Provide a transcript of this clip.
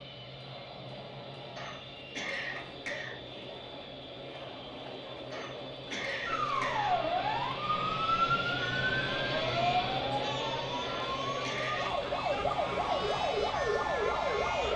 (no speech)